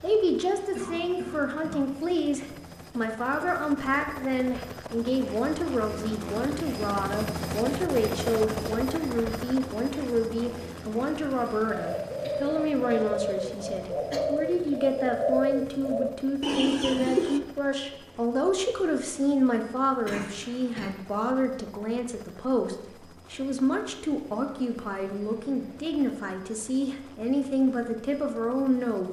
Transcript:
They'd be just the thing for hunting fleas. My father unpacked them and gave one to Rosie, one to Rhoda, one to Rachel, one to Ruthie, one to Ruby, and one to Roberta. Hillary Rhinoceros, he said. Where did you get that fine tube with toothpaste and that toothbrush? Although she could have seen my father if she had bothered to glance at the post, she was much too occupied looking dignified to see anything but the tip of her own nose.